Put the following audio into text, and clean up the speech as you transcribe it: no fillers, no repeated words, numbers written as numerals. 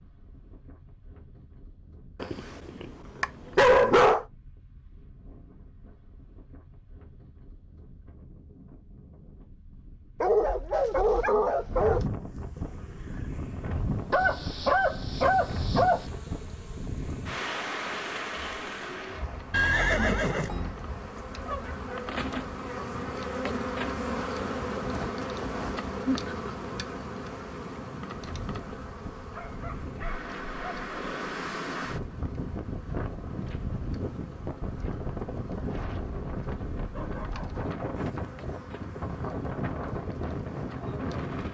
(no speech)